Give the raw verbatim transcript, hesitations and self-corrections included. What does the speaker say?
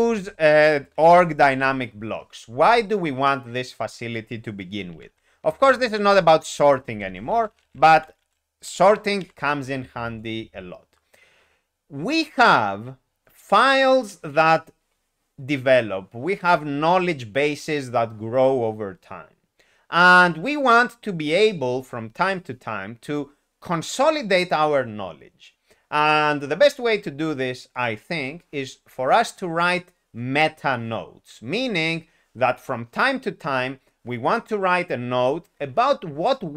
Use uh, org dynamic blocks. Why do we want this facility to begin with? Of course, this is not about sorting anymore, but sorting comes in handy a lot. We have files that develop. We have knowledge bases that grow over time. And we want to be able, from time to time, to consolidate our knowledge. And the best way to do this, I think, is for us to write meta nodes, meaning that from time to time, we want to write a note about what